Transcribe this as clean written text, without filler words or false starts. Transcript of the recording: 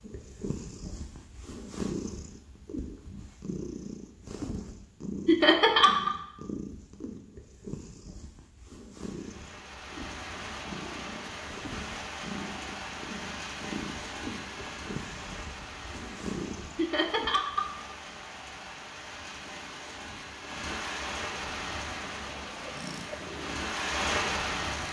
(no speech)